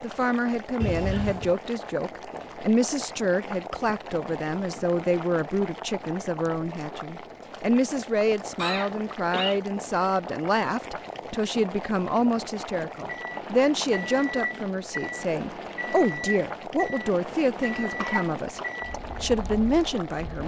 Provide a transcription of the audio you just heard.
The farmer had come in and had joked his joke, and Mrs. Sturt had clacked over them as though they were a brood of chickens of her own hatching. And Mrs. Ray had smiled and cried and sobbed and laughed till she had become almost hysterical. Then she had jumped up from her seat, saying, "Oh dear, what will Dorothea think has become of us?" It should have been mentioned by her